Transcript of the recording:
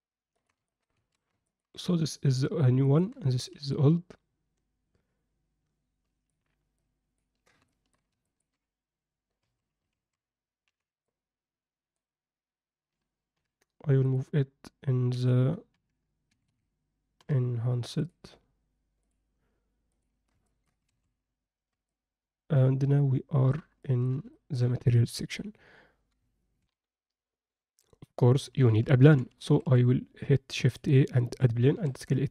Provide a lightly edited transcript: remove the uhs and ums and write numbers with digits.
So this is a new one and this is old. I will move it in the enhanced, and now we are in the material section. Of course you need a plan, so I will hit Shift A and add plan and scale it